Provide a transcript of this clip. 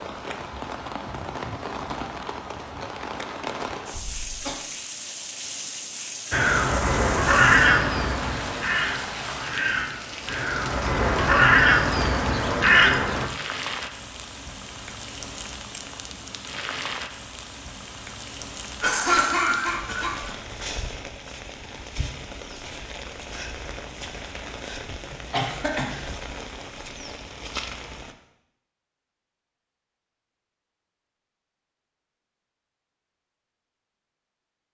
(no speech)